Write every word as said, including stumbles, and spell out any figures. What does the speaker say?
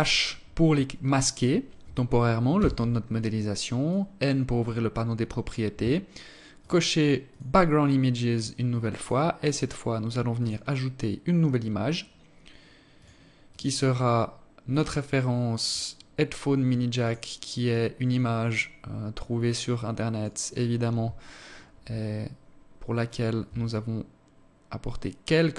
H pour les masquer temporairement le temps de notre modélisation, N pour ouvrir le panneau des propriétés, cocher Background Images une nouvelle fois, et cette fois nous allons venir ajouter une nouvelle image qui sera notre référence Headphone Mini Jack, qui est une image euh, trouvée sur internet évidemment, et pour laquelle nous avons apporté quelques